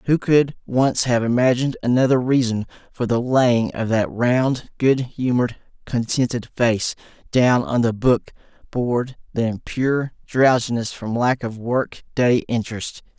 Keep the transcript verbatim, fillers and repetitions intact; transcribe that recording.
Who could once have imagined another reason for the laying of that round, good-humored, contented face down on the book board than pure drowsiness from lack of work-day interest?